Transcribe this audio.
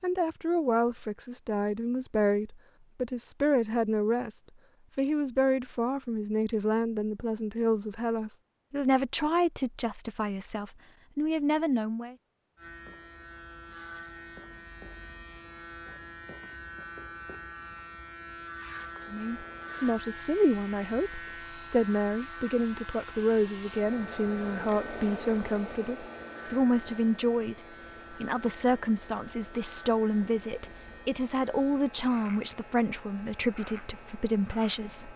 And after a while Phrixus died and was buried; but his spirit had no rest, for he was buried far from his native land and the pleasant hills of Hellas. You have never tried to justify yourself, and we have never known where. Not a silly one, I hope, said Mary, beginning to pluck the roses again and feeling her heart beat uncomfortably. You almost have enjoyed, in other circumstances, this stolen visit. It has had all the charm which the Frenchwoman attributed to forbidden pleasures.